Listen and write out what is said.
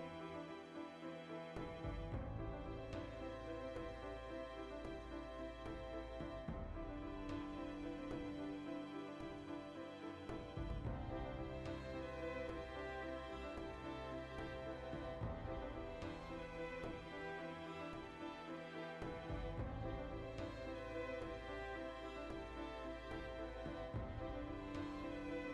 (no speech)